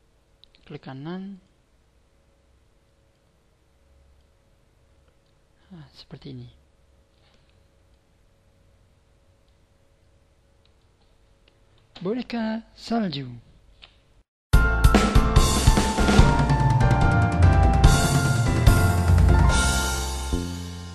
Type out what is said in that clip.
klik kanan. Nah, seperti ini. Boneka salju.